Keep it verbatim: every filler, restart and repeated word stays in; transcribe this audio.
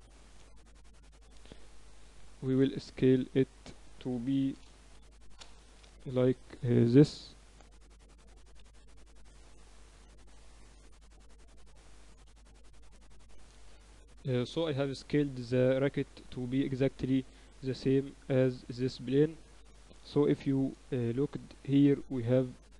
we will scale it to be like uh, this. Uh, so I have scaled the racket to be exactly the same as this plane. So if you uh, look here, we have